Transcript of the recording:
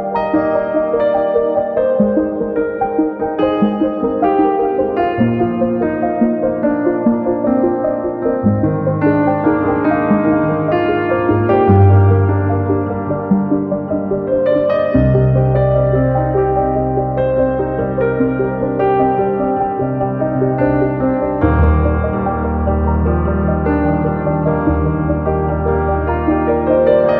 (no speech)